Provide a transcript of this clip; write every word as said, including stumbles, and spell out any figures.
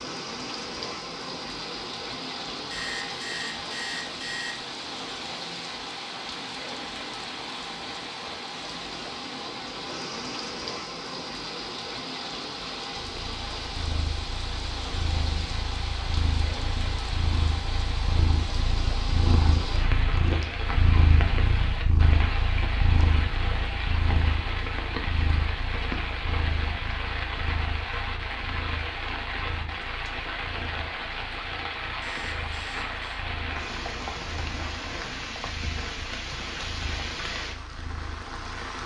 (no speech)